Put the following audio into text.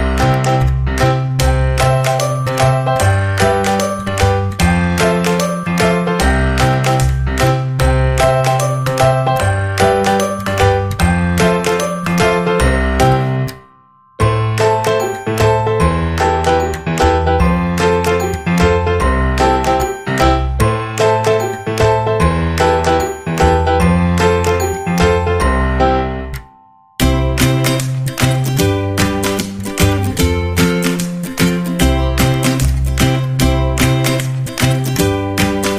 (no speech)